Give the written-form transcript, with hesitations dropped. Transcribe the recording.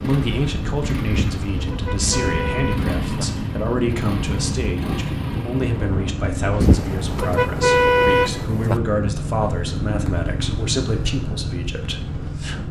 Among the ancient cultured nations of Egypt and Assyria, handicrafts had already come to a stage which could only have been reached by thousands of years of progress. Greeks, whom we regard as the fathers of mathematics, were simply pupils of Egypt.